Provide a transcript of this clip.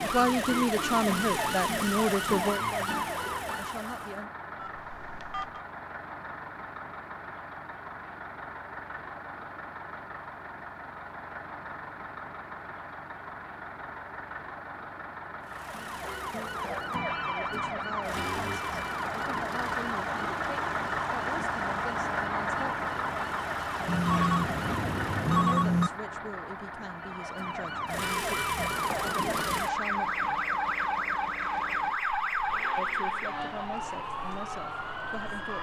While you give me the charming hope that in order to avoid I shall not be if he can be his own judge, and he shall not or to reflect upon myself and myself for having thought